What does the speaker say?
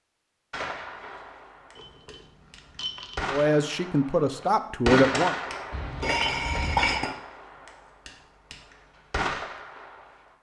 Whereas she can put a stop to it at once.